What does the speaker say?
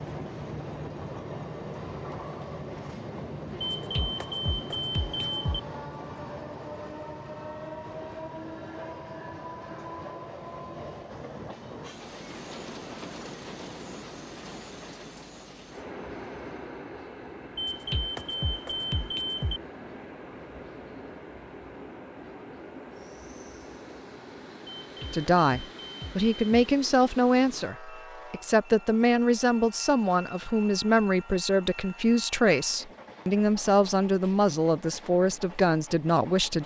To die, but he could make himself no answer, except that the man resembled some one of whom his memory preserved a confused trace. Finding themselves under the muzzle of this forest of guns, did not wish to